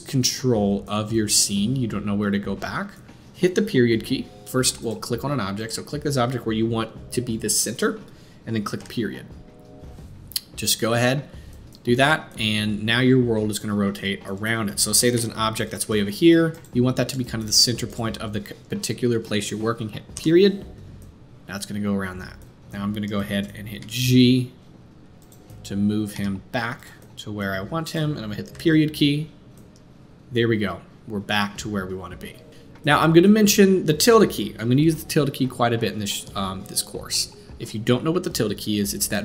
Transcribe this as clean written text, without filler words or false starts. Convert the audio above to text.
control of your scene, you don't know where to go back, hit the period key. First, we'll click on an object. So click this object where you want to be the center, and then click period. Just go ahead, do that, and now your world is going to rotate around it. So say there's an object that's way over here. You want that to be kind of the center point of the particular place you're working. Hit period. Now it's going to go around that. Now I'm going to go ahead and hit G to move him back to where I want him, and I'm going to hit the period key. There we go. We're back to where we want to be. Now I'm going to mention the tilde key. I'm going to use the tilde key quite a bit in this, this course. If you don't know what the tilde key is, it's that